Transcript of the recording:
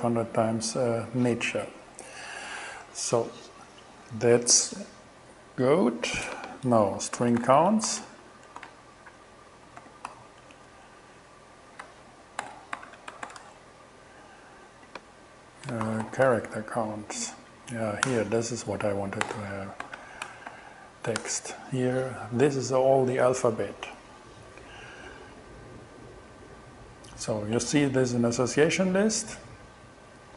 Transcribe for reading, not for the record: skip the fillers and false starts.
100 times nature. So that's good. Now string counts. Character counts. Yeah, here, this is what I wanted to have. Text. Here, this is all the alphabet. So you see this in association list.